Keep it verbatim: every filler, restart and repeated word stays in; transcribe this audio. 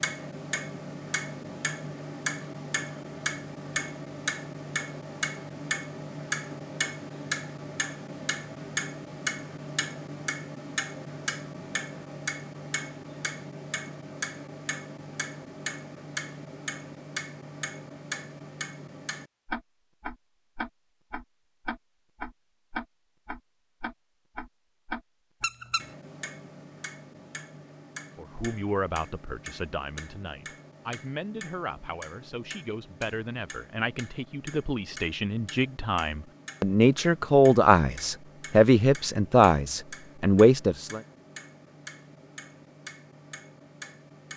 Whom you are about to purchase a diamond tonight. I've mended her up, however, so she goes better than ever, and I can take you to the police station in jig time. Nature cold eyes, heavy hips and thighs, and waist of slit.